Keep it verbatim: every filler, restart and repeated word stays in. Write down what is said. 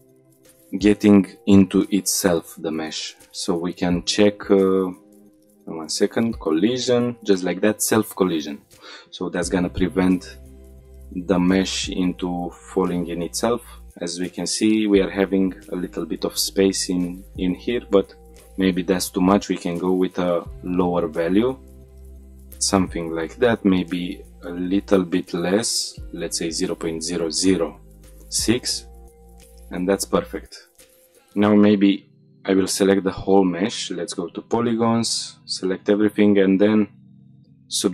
getting into itself the mesh. So we can check uh, one second, collision, just like that, self collision. So that's gonna prevent the mesh into falling in itself. As we can see, we are having a little bit of space in in here, but maybe that's too much. We can go with a lower value, something like that, maybe a little bit less, let's say zero point zero zero six, and that's perfect. Now maybe I will select the whole mesh. Let's go to polygons, select everything, and then